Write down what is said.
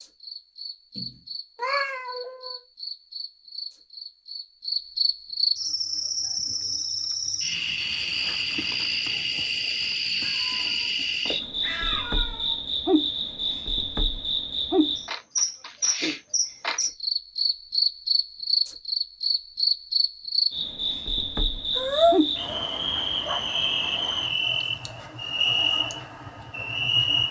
(no speech)